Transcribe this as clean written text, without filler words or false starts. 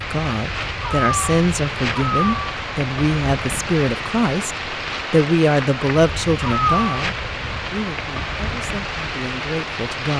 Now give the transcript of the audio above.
God, that our sins are forgiven, that we have the Spirit of Christ, that we are the beloved children of God, we will be ever so happy and grateful to God.